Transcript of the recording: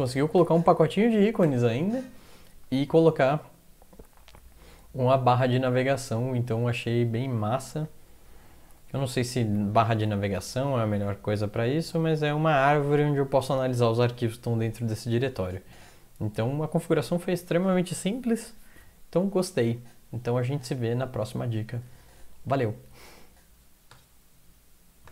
Conseguiu colocar um pacotinho de ícones ainda e colocar uma barra de navegação, então achei bem massa. Eu não sei se barra de navegação é a melhor coisa para isso, mas é uma árvore onde eu posso analisar os arquivos que estão dentro desse diretório. Então a configuração foi extremamente simples, então gostei. Então a gente se vê na próxima dica. Valeu!